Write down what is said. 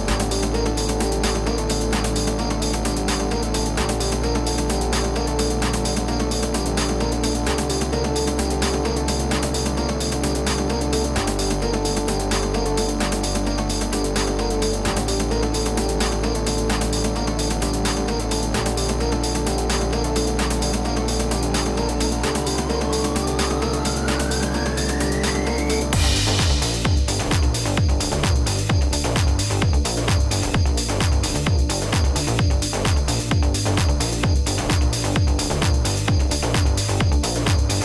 (no speech)